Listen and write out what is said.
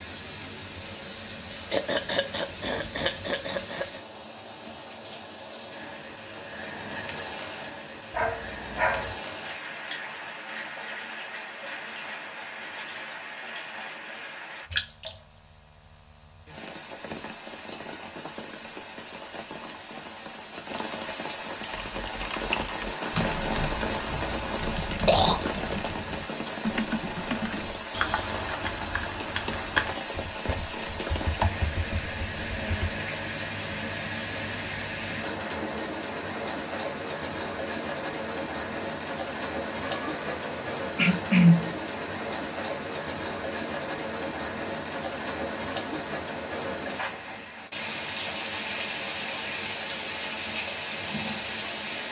(no speech)